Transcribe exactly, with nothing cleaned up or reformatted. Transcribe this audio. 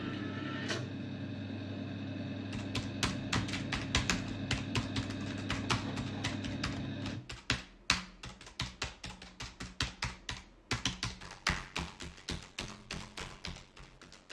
(no speech)